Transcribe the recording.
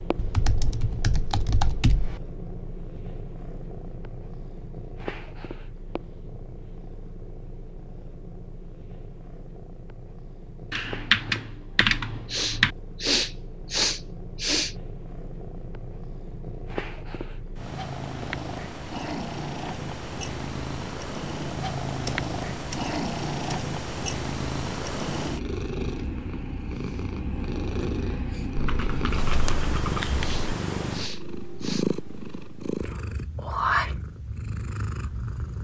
(no speech)